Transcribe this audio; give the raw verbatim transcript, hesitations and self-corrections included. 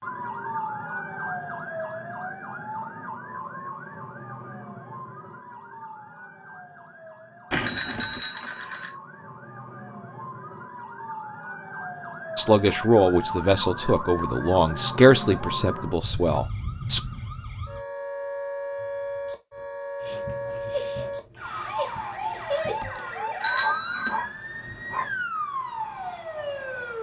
Sluggish roll which the vessel took over the long, scarcely perceptible swell.